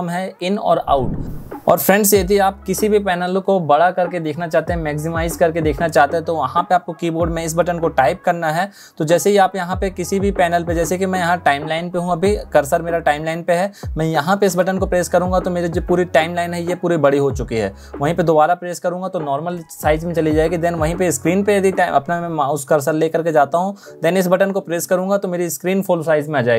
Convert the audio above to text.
है इन और आउट। और फ्रेंड्स यदि आप किसी भी पैनल को बड़ा करके देखना चाहते हैं, मैक्सिमाइज करके देखना चाहते हैं, तो वहाँ पे आपको कीबोर्ड में इस बटन को टाइप करना है। तो जैसे ही आप यहाँ पे किसी भी पैनल पे, जैसे कि मैं यहाँ टाइमलाइन पे हूँ, अभी कर्सर मेरा टाइमलाइन पे है, मैं यहाँ पे इस बटन को प्रेस करूँगा तो मेरी जो पूरी टाइमलाइन है ये पूरी बड़ी हो चुकी है। वहीं पर दोबारा प्रेस करूँगा तो नॉर्मल साइज में चली जाएगी। देन वहीं पर स्क्रीन पर यदि अपना मैं माउस कर्सर लेकर के जाता हूँ, देन इस बटन को प्रेस करूँगा तो मेरी स्क्रीन फुल साइज में आ जाएगी।